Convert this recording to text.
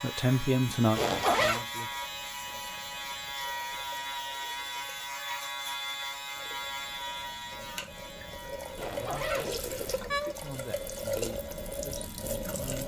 at 10 PM tonight.